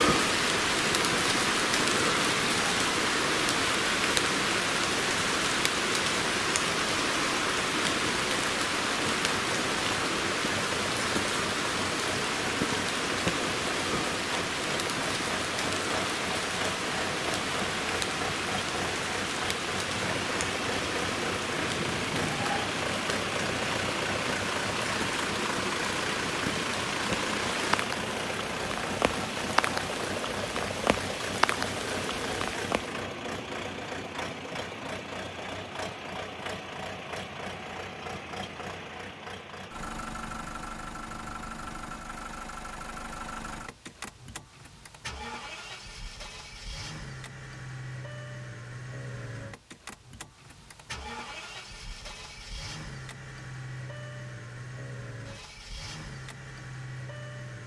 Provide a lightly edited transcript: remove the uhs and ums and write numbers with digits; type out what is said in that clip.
(no speech)